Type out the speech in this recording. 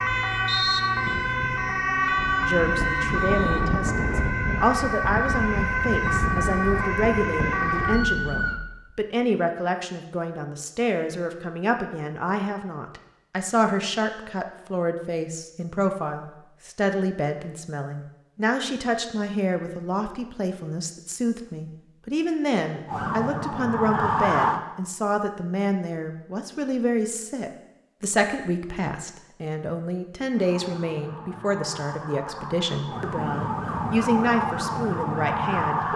germs travailing intestines. Also that I was on my face as I moved the regulator in the engine room. But any recollection of going down the stairs or of coming up again, I have not. I saw her sharp-cut, florid face, in profile, steadily bent and smelling. Now she touched my hair with a lofty playfulness that soothed me. But even then, I looked upon the rumpled bed and saw that the man there was really very sick. The second week passed, and only 10 days remained before the start of the expedition abroad. Using knife or spoon in the right hand,